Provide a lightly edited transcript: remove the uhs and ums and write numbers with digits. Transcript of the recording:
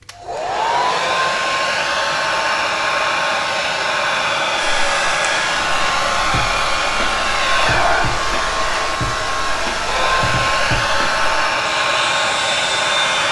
(no speech)